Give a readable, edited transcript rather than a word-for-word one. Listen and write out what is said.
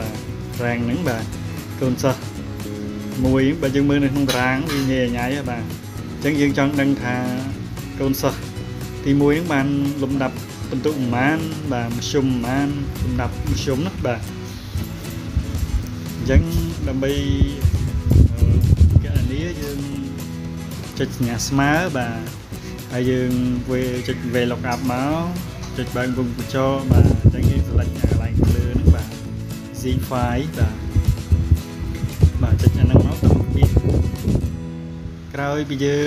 rang nướng bà côn sơ mùi bà dương mưa này không ráng đi nhẹ nhái bà chẳng dương trong đăng thà côn sơ thì mùi những bạn lụm đập phần tụ man bà sum man lụm đập sum nắp bà chẳng đầm bay cái anh ấy dương chịch nhà smá bà hay dương về chịch về lọc ạp máu chịch bạn vùng cho bà chẳng như lạnh nhà lạnh lừa nước bà gì phải bà chịch nhà năng máu tầm biệt rồi bây giờ